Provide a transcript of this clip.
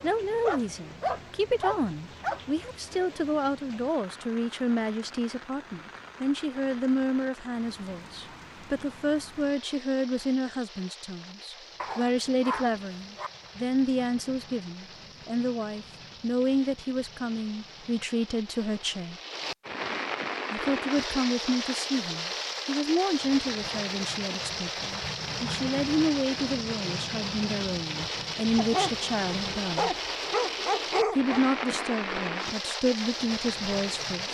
No, Lisa. Keep it on. We have still to go out of doors to reach Her Majesty's apartment. Then she heard the murmur of Hannah's voice. But the first word she heard was in her husband's tones. "Where is Lady Clavering?" Then the answer was given, and the wife, knowing that he was coming, retreated to her chair. "I thought you would come with me to see him." He was more gentle with her than she had expected, and she led him away to the room which had been their own, and in which the child had died. He did not disturb her, but stood looking at his boy's face.